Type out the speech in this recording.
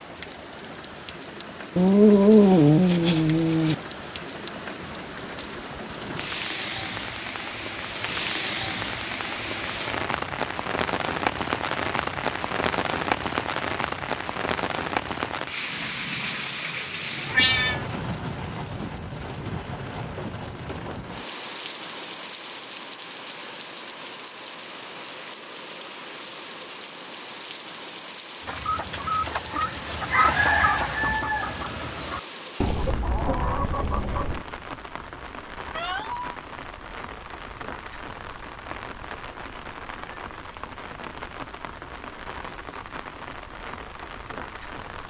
(no speech)